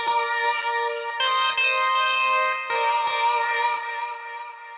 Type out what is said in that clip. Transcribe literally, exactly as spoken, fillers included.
(no speech)